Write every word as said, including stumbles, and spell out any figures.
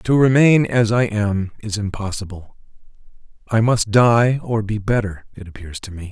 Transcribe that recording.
To remain as I am is impossible. I must die or be better, it appears to me.